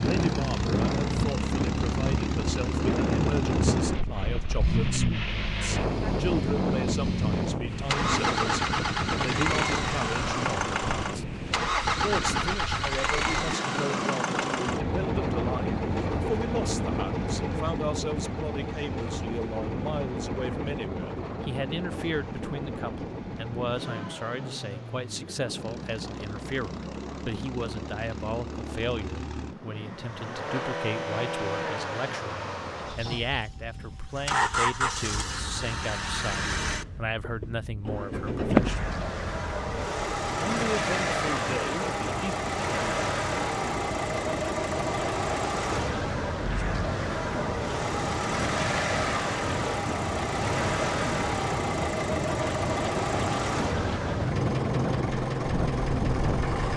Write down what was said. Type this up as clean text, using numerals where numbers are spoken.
Lady Barbara had thoughtfully provided herself with an emergency supply of chocolate sweets. Children may sometimes be time-servers, but they do not encourage non-art. Towards the finish, however, we must have known rather to be independent alike, for we lost the house and found ourselves plodding aimlessly along miles away from anywhere. He had interfered between the couple, and was, I am sorry to say, quite successful as an interferer, but he was a diabolical failure when he attempted to duplicate White's work as a lecturer, and the act, after playing a date or two, sank out of sight, and I have heard nothing more of her profession. On the eventful day of the evening,